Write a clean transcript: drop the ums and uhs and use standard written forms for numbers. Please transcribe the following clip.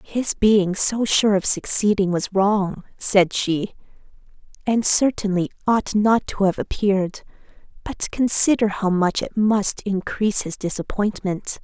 "His being so sure of succeeding was wrong," said she, "and certainly ought not to have appeared. But consider how much it must increase his disappointment.